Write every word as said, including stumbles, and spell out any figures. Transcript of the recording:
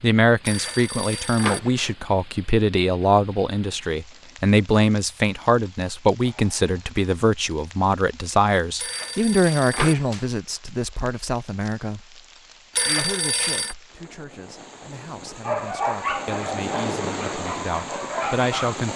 The Americans frequently term what we should call cupidity a laudable industry, and they blame as faint-heartedness what we considered to be the virtue of moderate desires. Even during our occasional visits to this part of South America, we heard of a ship, two churches, and a house having been struck. The others may easily be pointed out, but I shall confess